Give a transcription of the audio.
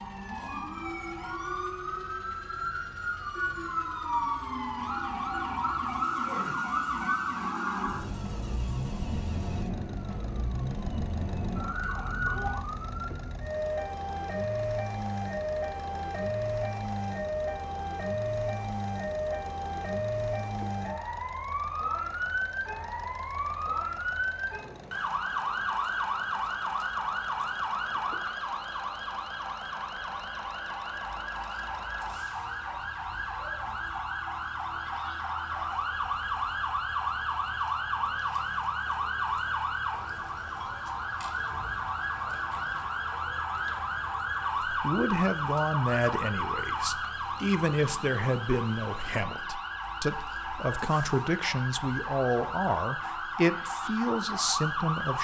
Would have gone mad anyways, even if there had been no Hamlet. Of contradictions we all are, it feels a symptom of